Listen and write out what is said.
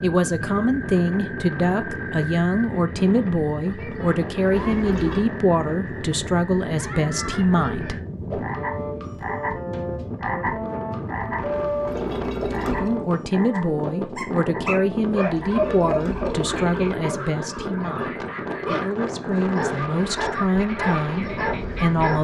It was a common thing to duck a young or timid boy, or to carry him into deep water to struggle as best he might. Or timid boy, or to carry him into deep water to struggle as best he might. The early spring is the most trying time, and almost